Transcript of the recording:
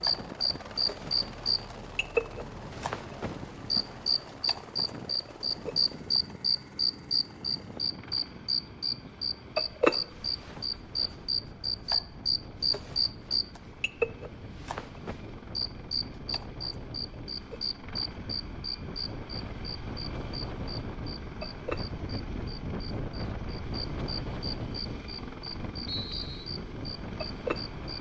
(no speech)